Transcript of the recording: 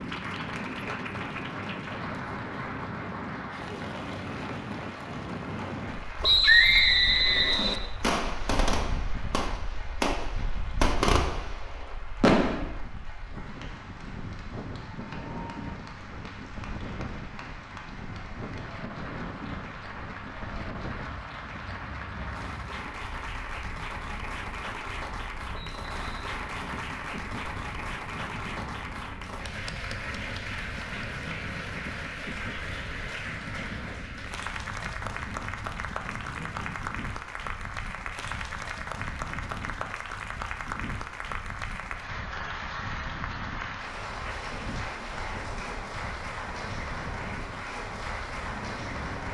(no speech)